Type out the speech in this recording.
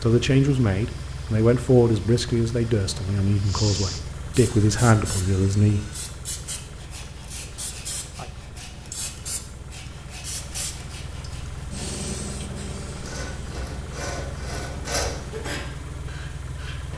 So the change was made, and they went forward as briskly as they durst on the uneven causeway, Dick with his hand upon the other's knee.